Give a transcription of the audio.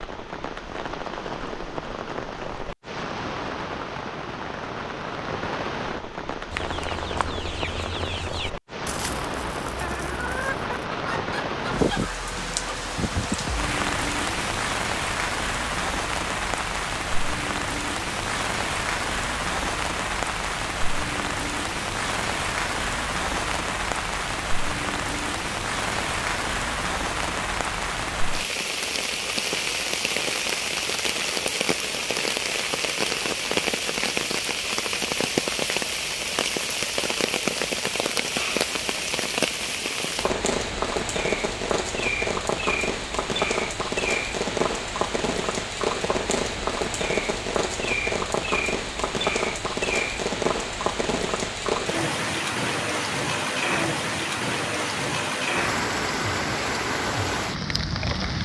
(no speech)